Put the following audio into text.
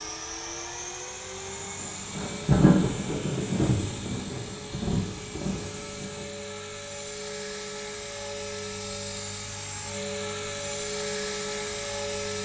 (no speech)